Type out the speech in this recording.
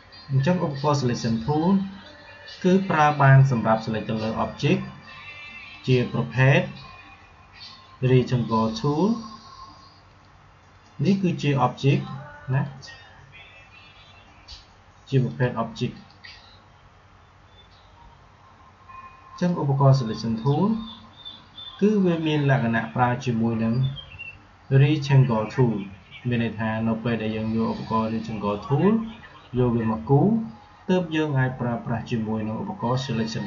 trong Optical Selection Tool คือប្រើបានសម្រាប់ select ទៅលើ object ជាប្រភេទ rectangle tool នេះគឺជា object ណាជាប្រភេទ object ចឹងឧបករណ៍ selection tool គឺវាមានលក្ខណៈប្រើជាមួយនឹង rectangle tool មានន័យថានៅពេលដែលយើងយកឧបករណ៍ rectangle tool យកវាមកគូទើបយើងអាចប្រើប្រាស់ជាមួយនឹងឧបករណ៍ selection